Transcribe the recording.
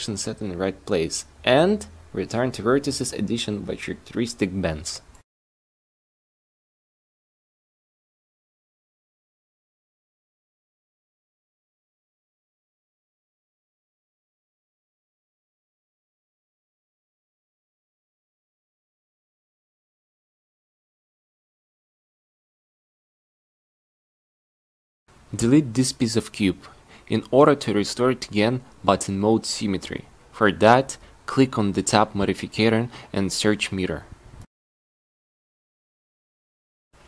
set in the right place, and return to vertices addition by characteristic bends. Delete this piece of cube in order to restore it again, but in mode symmetry. For that, click on the tab modifier and search mirror.